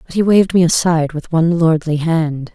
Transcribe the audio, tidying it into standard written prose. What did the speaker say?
but he waved me aside with one lordly hand.